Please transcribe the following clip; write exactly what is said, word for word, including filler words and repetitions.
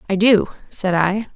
"I do," said I.